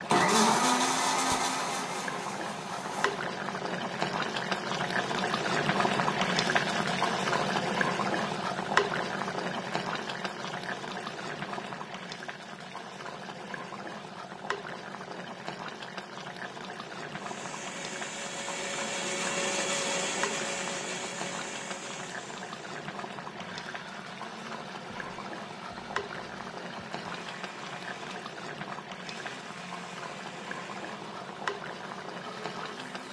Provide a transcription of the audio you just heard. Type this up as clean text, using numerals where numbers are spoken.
(no speech)